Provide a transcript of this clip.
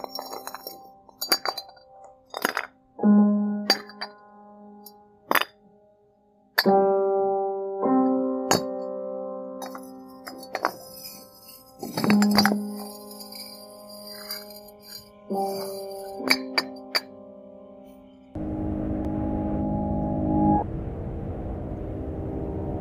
(no speech)